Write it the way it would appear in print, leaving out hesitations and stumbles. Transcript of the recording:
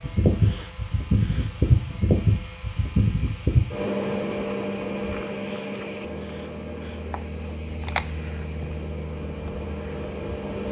(no speech)